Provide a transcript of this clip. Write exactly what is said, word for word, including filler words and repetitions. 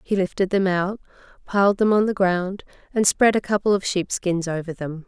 He lifted them out, piled them on the ground, and spread a couple of sheepskins over them.